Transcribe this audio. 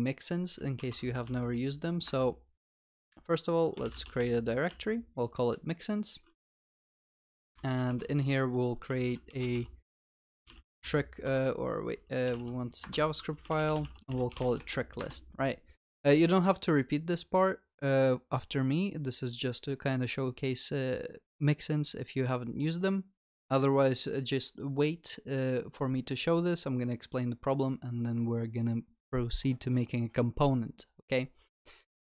mixins in case you have never used them. So first of all, let's create a directory. We'll call it mixins. And in here we'll create a trick, we want JavaScript file, and we'll call it trick list, right? You don't have to repeat this part after me. This is just to kind of showcase mixins if you haven't used them. Otherwise, just wait for me to show this. I'm gonna explain the problem, and then we're gonna proceed to making a component, okay?